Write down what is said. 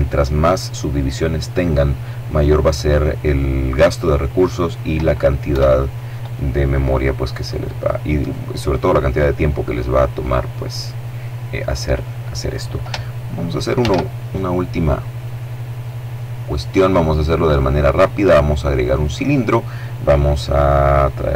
Mientras más subdivisiones tengan, mayor va a ser el gasto de recursos y la cantidad de memoria pues que se les va, y sobre todo la cantidad de tiempo que les va a tomar pues hacer esto. Vamos a hacer una última cuestión. Vamos a hacerlo de manera rápida. Vamos a agregar un cilindro, vamos a traer